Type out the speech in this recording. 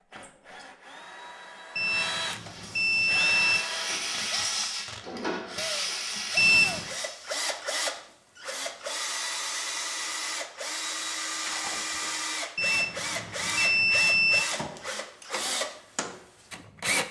(no speech)